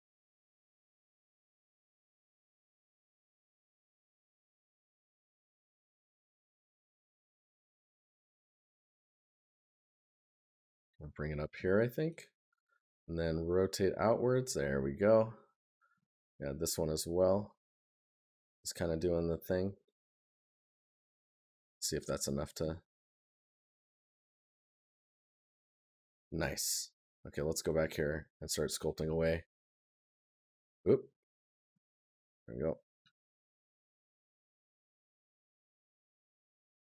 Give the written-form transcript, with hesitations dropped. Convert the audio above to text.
I'll bring it up here, I think, and then rotate outwards. There we go. Yeah, this one as well. It's kind of doing the thing. See if that's enough to. Nice. Okay, let's go back here and start sculpting away. Oop. There we go.